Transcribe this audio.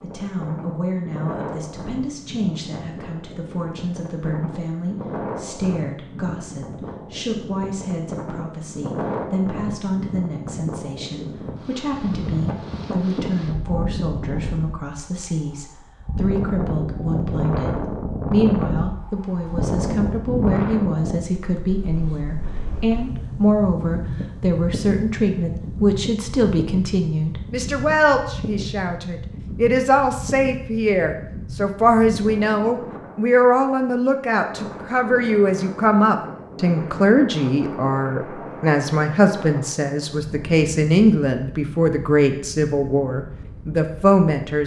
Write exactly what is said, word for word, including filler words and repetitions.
The town, aware now of the stupendous change that had come to the fortunes of the Burton family, stared, gossiped, shook wise heads of prophecy, then passed on to the next sensation, which happened to be the return of four soldiers from across the seas, three crippled, one blinded. Meanwhile, the boy was as comfortable where he was as he could be anywhere, and, moreover, there were certain treatment which should still be continued. "Mister Welch," he shouted, "it is all safe here. So far as we know, we are all on the lookout to cover you as you come up. Ting clergy are, as my husband says was the case in England before the Great Civil War, the fomenters